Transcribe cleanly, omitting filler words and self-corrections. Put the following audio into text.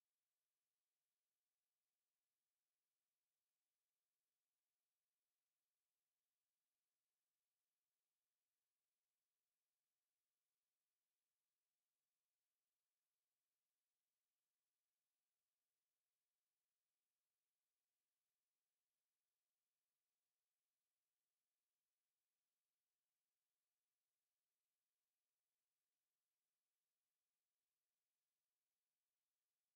(no speech)